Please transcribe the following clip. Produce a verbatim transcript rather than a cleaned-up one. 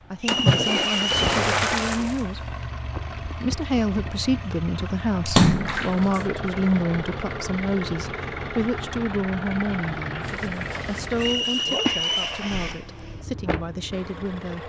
I think myself I have secured a pretty yours. Mister Hale had preceded them into the house, while Margaret was lingering to pluck some roses, with which to adorn her morning gown for dinner. I stole on tiptoe up to Margaret, sitting by the shaded window,